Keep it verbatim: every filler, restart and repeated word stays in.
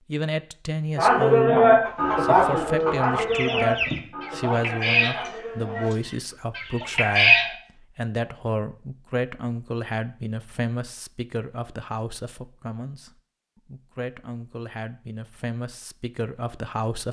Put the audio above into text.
Even at ten years old, she perfectly understood that she was one of the voices of Brookshire and that her great-uncle had been a famous Speaker of the House of Commons. Great-uncle had been a famous Speaker of the House of